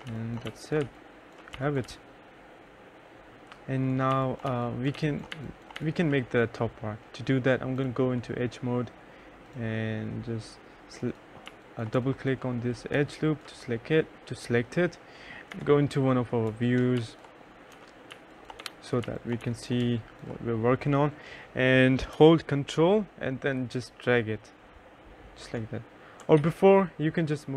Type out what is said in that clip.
and that's it. Have it. And now we can make the top part. To do that, I'm gonna go into edge mode and just double click on this edge loop to select it, go into one of our views so that we can see what we're working on, and hold Control and then just drag it just like that. Or before, you can just move